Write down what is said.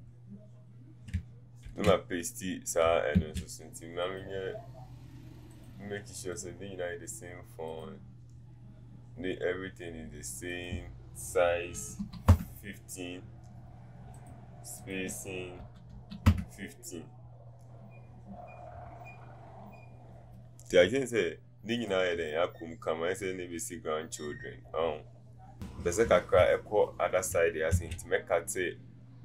No pasty sa and so sinti na make sure say they are the same font. Everything is the same size, 15, spacing 15. I can say they are come I say they see grandchildren. But I cry other side they are saying to make cat say